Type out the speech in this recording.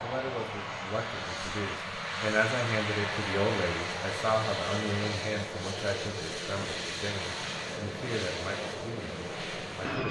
The letter was reluctantly produced, and as I handed it to the old lady, I saw how the unwilling hand from which I took it trembled with shame and fear that it might mislead me.